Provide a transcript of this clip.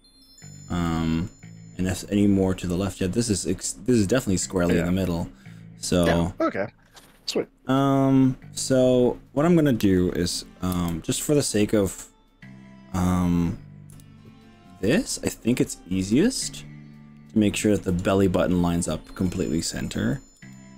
And if any more to the left, yeah, this is definitely squarely in the middle. So yeah. Okay, sweet. So what I'm gonna do is just for the sake of this, I think it's easiest to make sure that the belly button lines up completely center.